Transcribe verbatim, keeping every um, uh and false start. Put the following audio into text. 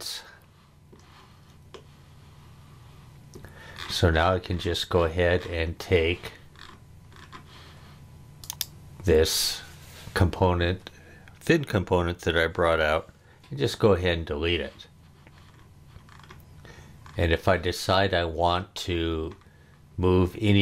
that. So now I can just go ahead and take this component, thin component that I brought out, and just go ahead and delete it. And if I decide I want to move any